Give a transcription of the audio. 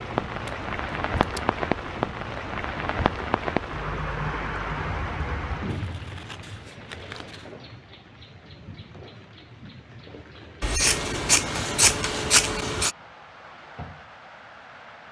(no speech)